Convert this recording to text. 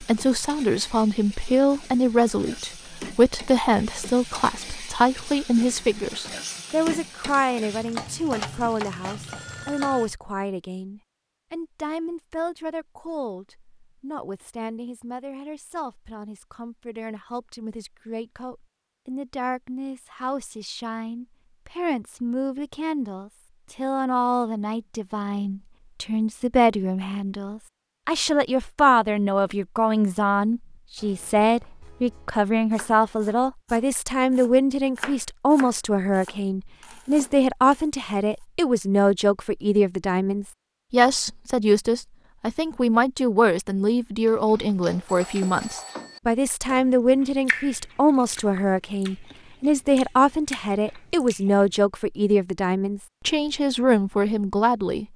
and so Saunders found him pale and irresolute, with the hand still clasped tightly in his fingers. There was a cry and a running to and fro in the house, and then all was quiet again. And Diamond felt rather cold, notwithstanding his mother had herself put on his comforter and helped him with his greatcoat. In the darkness houses shine, parents move the candles, till on all the night divine turns the bedroom handles. I shall let your father know of your goings-on, she said, recovering herself a little. By this time the wind had increased almost to a hurricane, and as they had often to head it, it was no joke for either of the Diamonds. Yes, said Eustace, I think we might do worse than leave dear old England for a few months. By this time the wind had increased almost to a hurricane, and as they had often to head it, it was no joke for either of the Diamonds. Change his room for him gladly,